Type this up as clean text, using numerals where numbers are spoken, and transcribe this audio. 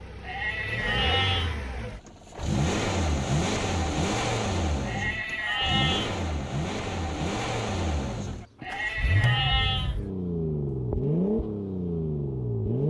(no speech)